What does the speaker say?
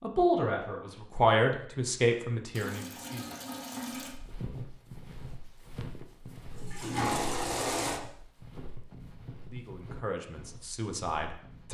A bolder effort was required to escape from the tyranny of Caesar. Legal encouragements of suicide